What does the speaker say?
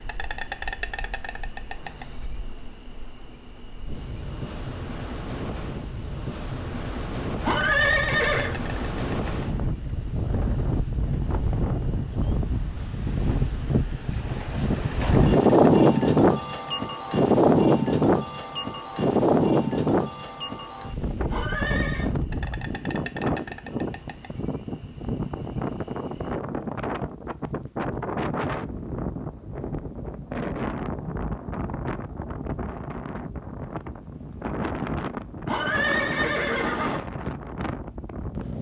(no speech)